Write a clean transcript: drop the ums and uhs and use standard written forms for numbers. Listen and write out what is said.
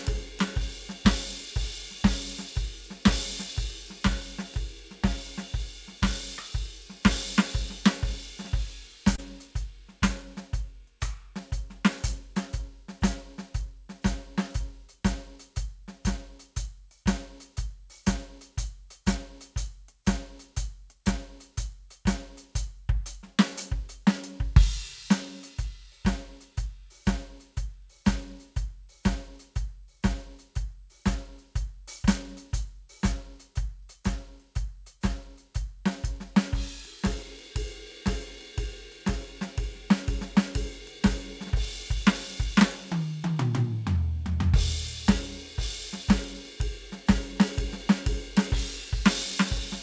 (no speech)